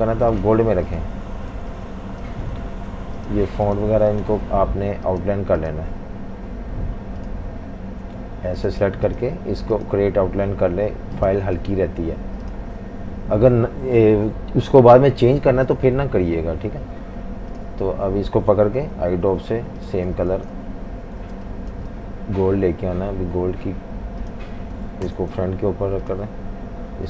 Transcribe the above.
करना तो आप गोल्ड में रखें। ये फ़ॉन्ट वगैरह इनको आपने आउटलाइन कर लेना है। ऐसे सेलेक्ट करके इसको क्रिएट आउटलाइन कर ले। फाइल हल्की रहती है, अगर उसको बाद में चेंज करना है तो फिर ना करिएगा, ठीक है। तो अब इसको पकड़ के आई ड्रॉप से सेम कलर गोल्ड लेके आना है। अभी गोल्ड की इसको फ्रंट के ऊपर रख कर इस